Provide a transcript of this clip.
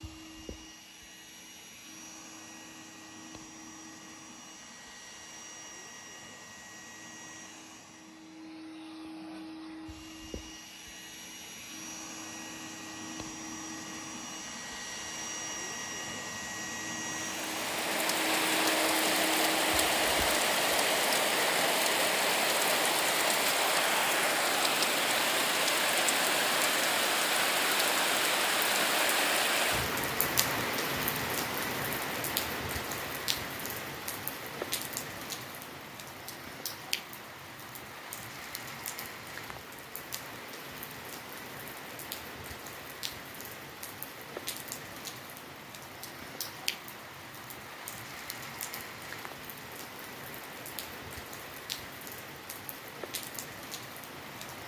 (no speech)